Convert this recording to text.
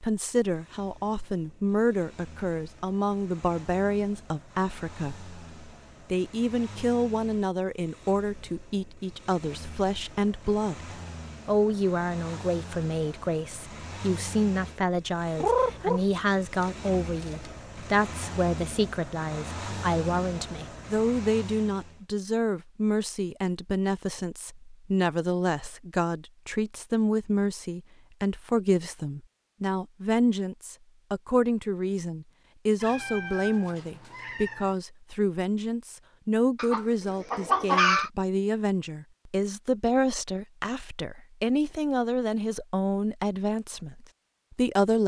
Consider how often murder occurs among the barbarians of Africa. They even kill one another in order to eat each other's flesh and blood. Oh, you are an ungrateful maid, Grace. You've seen that fella Giles, and he has got over you. That's where the secret lies, I'll warrant me. Though they do not deserve mercy and beneficence, nevertheless God treats them with mercy and forgives them. Now vengeance, according to reason, is also blameworthy, because through vengeance no good result is gained by the avenger. Is the barrister after anything other than his own advancement? The other